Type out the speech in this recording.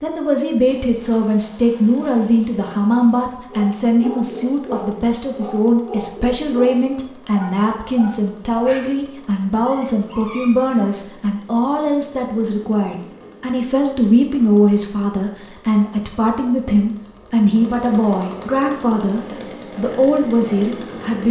Then the wazir bade his servants take Nur al-Din to the hammam bath and send him a suit of the best of his own, a special raiment and napkins and towelry and bowls and perfume burners and all else that was required. And he fell to weeping over his father and at parting with him, and he but a boy. Grandfather, the old wazir, had been